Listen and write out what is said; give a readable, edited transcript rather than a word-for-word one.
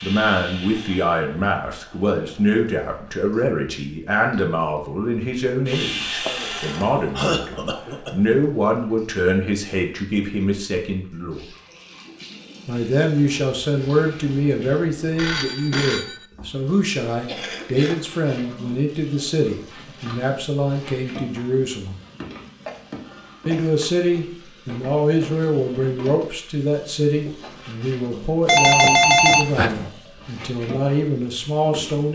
The Man with the Iron Mask was, no doubt, a rarity and a marvel in his own age. In modern London, no one would turn his head to give him a second look. By them you shall send word to me of everything that you hear. So Hushai, David's friend, went into the city, and Absalom came to Jerusalem. Into a city, and all Israel will bring ropes to that city, and we will pull it down into the valley, until not even a small stone